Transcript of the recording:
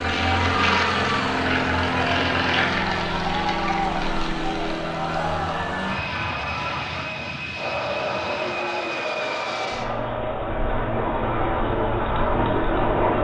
(no speech)